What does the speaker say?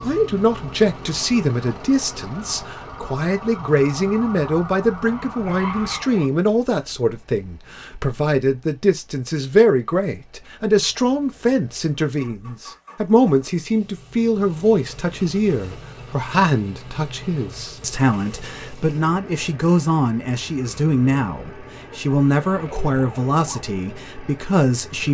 I do not object to see them at a distance, quietly grazing in a meadow by the brink of a winding stream and all that sort of thing, provided the distance is very great, and a strong fence intervenes. At moments he seemed to feel her voice touch his ear, her hand touch his. Talent, but not if she goes on as she is doing now. She will never acquire velocity because she